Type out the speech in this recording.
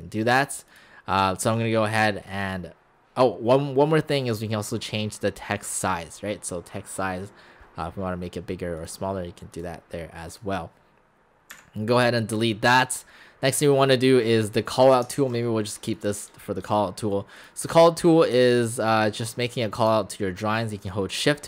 do that. So I'm going to go ahead and one more thing is we can also change the text size, right? So text size, if we want to make it bigger or smaller, you can do that there as well. And go ahead and delete that. Next thing we want to do is the callout tool. Maybe we'll just keep this for the callout tool. So callout tool is just making a callout to your drawings. You can hold shift